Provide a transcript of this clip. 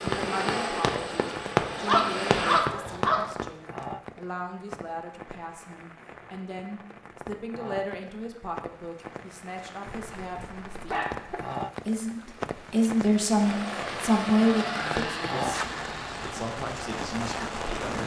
allowing this ladder to pass him, and then, slipping the letter into his pocketbook, he snatched up his hat from the seat. Isn't there some way we can fix this? Sometimes it's easier to